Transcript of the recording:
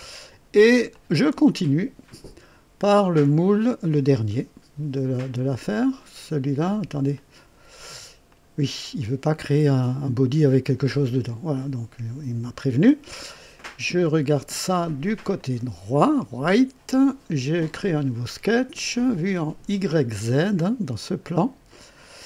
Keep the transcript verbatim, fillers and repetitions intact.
Et je continue par le moule, le dernier de l'affaire. Celui-là, attendez. Oui, il ne veut pas créer un, un body avec quelque chose dedans. Voilà, donc il m'a prévenu. Je regarde ça du côté droit, right. Je crée un nouveau sketch, vu en Y Z, hein, dans ce plan.